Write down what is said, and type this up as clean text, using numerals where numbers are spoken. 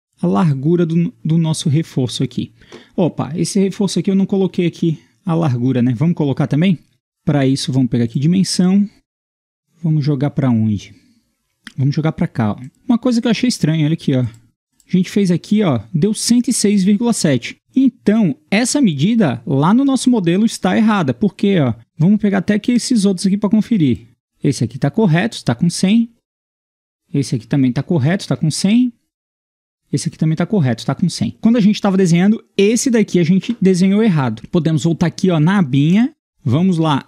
a largura do nosso reforço aqui. Opa, esse reforço aqui eu não coloquei aqui a largura, né? Vamos colocar também? Para isso, vamos pegar aqui dimensão. Vamos jogar para onde? Vamos jogar para cá, ó. Uma coisa que eu achei estranha, olha aqui, ó. A gente fez aqui, ó, deu 106,7. Então, essa medida lá no nosso modelo está errada. Por quê, ó? Vamos pegar até aqui esses outros aqui para conferir. Esse aqui está correto, está com 100. Esse aqui também está correto, está com 100. Esse aqui também está correto, está com 100. Quando a gente estava desenhando, esse daqui a gente desenhou errado. Podemos voltar aqui, ó, na abinha. Vamos lá